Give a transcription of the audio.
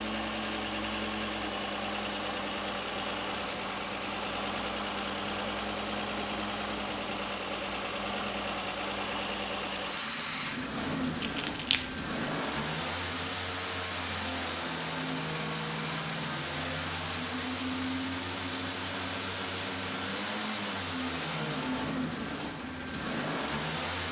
(no speech)